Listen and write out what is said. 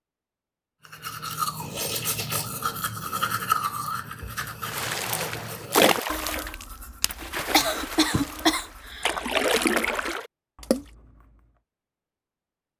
(no speech)